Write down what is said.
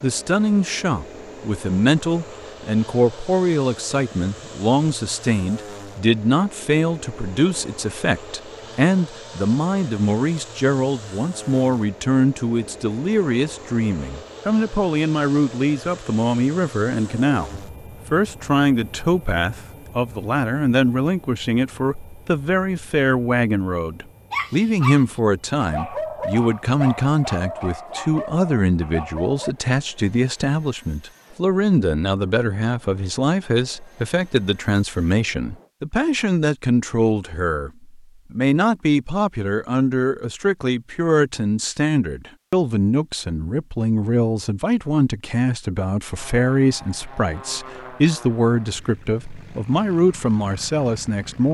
The stunning shock, with the mental and corporeal excitement long sustained, did not fail to produce its effect, and the mind of Maurice Gerald once more returned to its delirious dreaming. From Napoleon, my route leads up the Maumee River and Canal, first trying the towpath of the latter and then relinquishing it for the very fair wagon road. Leaving him for a time, you would come in contact with two other individuals attached to the establishment. Florinda, now the better half of his life, has effected the transformation. The passion that controlled her may not be popular under a strictly Puritan standard. Sylvan nooks and rippling rills invite one to cast about for fairies and sprites, is the word descriptive of my route from Marcellus next morning.